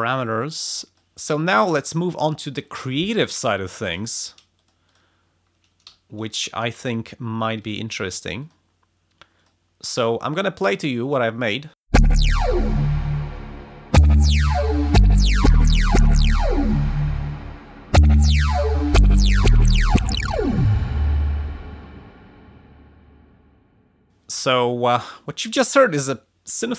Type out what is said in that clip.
parameters. So now let's move on to the creative side of things, which I think might be interesting. So I'm gonna play to you what I've made. So what you've just heard is a synth